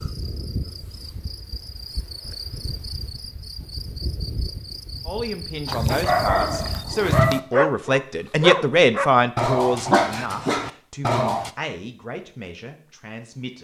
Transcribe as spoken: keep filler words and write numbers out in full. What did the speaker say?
Only impinge on those parts so as to be all reflected, and yet the red find pores enough to, in a great measure, transmit